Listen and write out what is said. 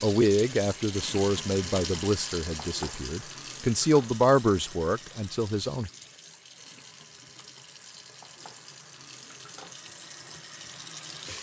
A wig, after the sores made by the blister had disappeared, concealed the barber's work until his own.